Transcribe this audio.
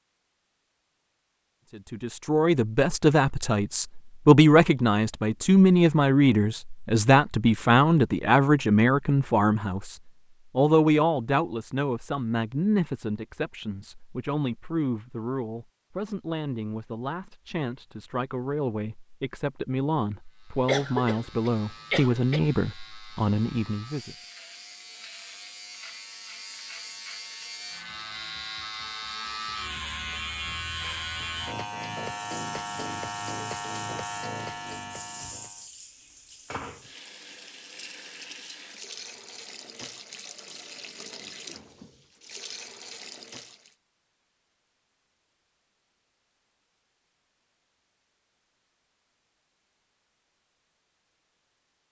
To destroy the best of appetites will be recognized by too many of my readers as that to be found at the average American farmhouse, although we all doubtless know of some magnificent exceptions which only prove the rule. Crescent Landing was the last chance to strike a railway, except at Milan, 12 miles below. He was a neighbor on an evening visit.